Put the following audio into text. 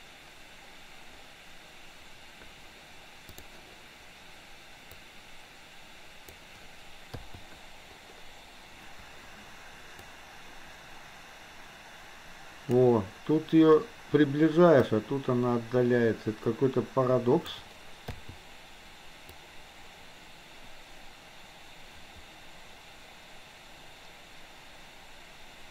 О, тут ее приближаешь, а тут она отдаляется. Это какой-то парадокс.